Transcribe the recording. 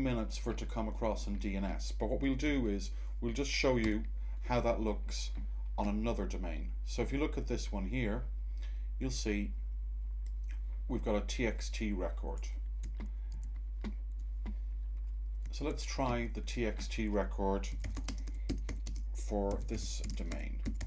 minutes for it to come across in DNS, but what we'll do is we'll just show you how that looks on another domain. So if you look at this one here, you'll see we've got a TXT record. So let's try the TXT record for this domain.